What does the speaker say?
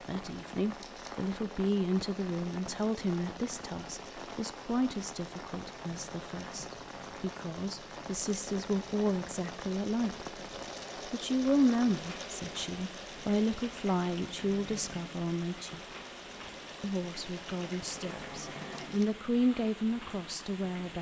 That evening the little bee entered the room and told him that this task was quite as difficult as the first, because the sisters were all exactly alike. "But you will know me," said she, "by a little fly which you will discover on my cheek." The horse with golden stirrups, and the Queen gave him a cross to wear about